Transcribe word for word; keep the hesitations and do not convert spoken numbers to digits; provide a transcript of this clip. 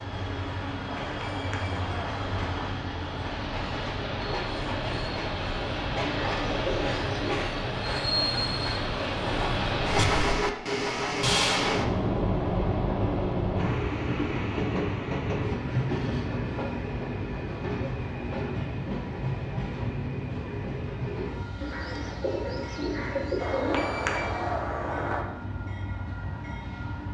(no speech)